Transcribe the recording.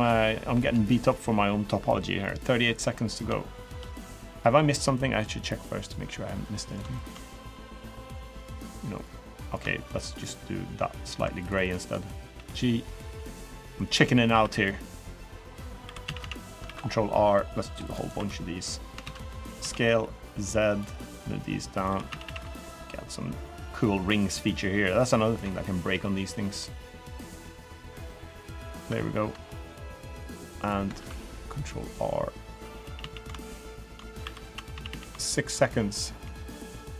I'm getting beat up for my own topology here. 38 seconds to go. Have I missed something? I should check first to make sure I haven't missed anything. No. Okay, let's just do that slightly gray instead. Gee, I'm chickening out here. Control R, let's do a whole bunch of these. Scale Z, move these down. Get some cool rings feature here. That's another thing that can break on these things. There we go. And Control R. 6 seconds.